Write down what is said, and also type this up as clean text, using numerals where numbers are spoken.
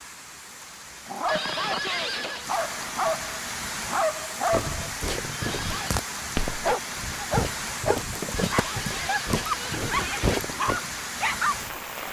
(no speech)